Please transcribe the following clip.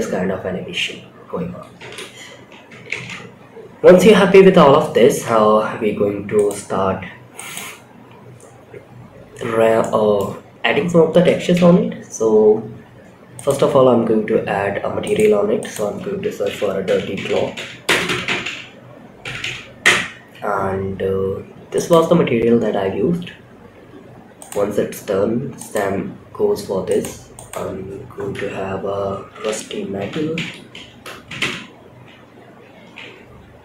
kind of animation going on. Once you're happy with all of this, we're going to start adding some of the textures on it. So first of all, I'm going to add a material on it. So I'm going to search for a dirty cloth, and this was the material that I used. Once it's done, Sam goes for this. I'm going to have a rusty metal.